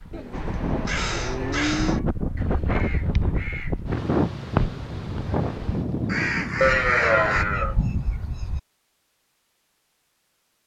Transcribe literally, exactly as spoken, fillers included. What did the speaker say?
(no speech)